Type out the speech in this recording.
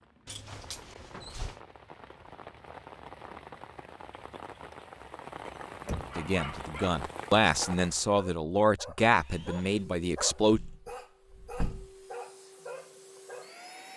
Again to the gun glass and then saw that a large gap had been made by the explosion.